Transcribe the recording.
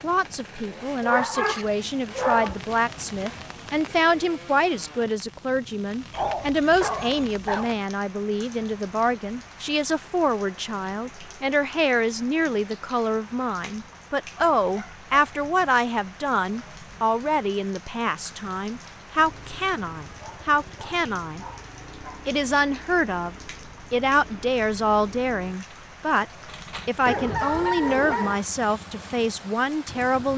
Lots of people in our situation have tried the blacksmith, and found him quite as good as a clergyman, and a most amiable man, I believe, into the bargain. She is a forward child, and her hair is nearly the color of mine. But oh, after what I have done already in the past time, how can I? How can I? It is unheard of. It outdares all daring. But if I can only nerve myself to face one terrible